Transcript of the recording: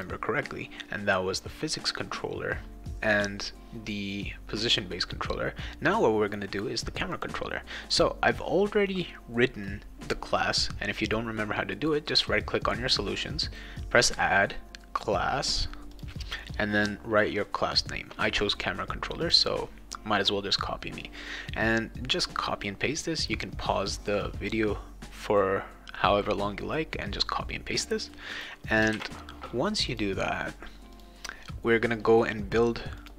remember correctly, and that was the physics controller and the position-based controller. Now what we're going to do is the camera controller. So I've already written the class, and if you don't remember how to do it, just right click on your solutions, press add class, and then write your class name. I chose camera controller, so might as well just copy me, and just copy and paste this. You can pause the video for however long you like and just copy and paste this. And once you do that, we're gonna go and build